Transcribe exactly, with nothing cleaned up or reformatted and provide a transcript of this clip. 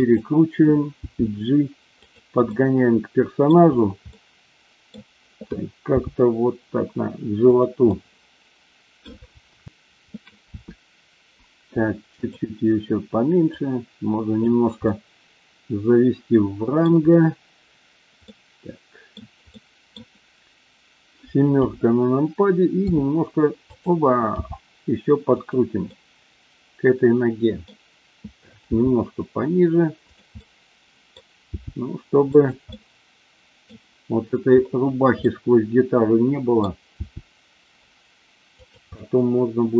перекручиваем G, подгоняем к персонажу, как-то вот так на к животу. Так, чуть-чуть ее еще поменьше, можно немножко завести в ранга. Так. Семерка на нампаде и немножко, оба, еще подкрутим к этой ноге. Немножко пониже, ну, чтобы вот этой рубахи сквозь гитару не было. Потом можно будет